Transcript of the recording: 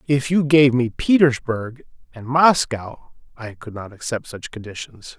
If you gave me Petersburg and Moscow, I could not accept such conditions.